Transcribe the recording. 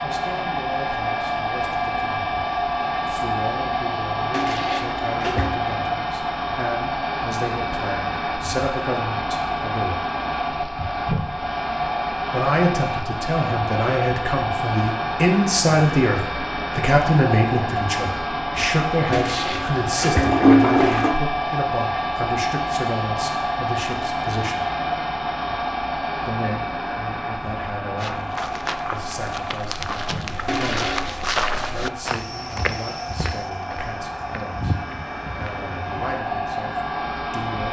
Başka neler paylaştın? Üniversitedeki gibi. For we were so tired of the battles, and, as they had planned, set up a government of their own. When I attempted to tell him that I had come from the inside of the earth, the captain and mate looked at each other, shook their heads, and insisted on my being put in a bunk under strict surveillance of the ship's position. Bonnet, who would not have allowed the sacrifice of his women to men, carried Satan with a light discovery past the guards, and reminded himself, demure